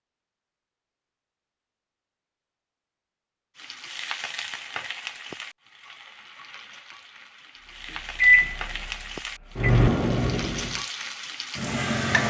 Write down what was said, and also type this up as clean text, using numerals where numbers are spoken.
(no speech)